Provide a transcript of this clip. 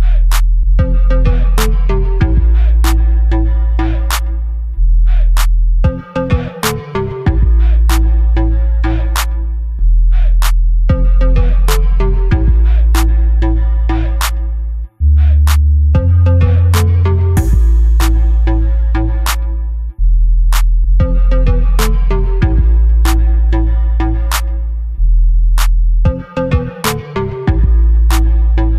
(no speech)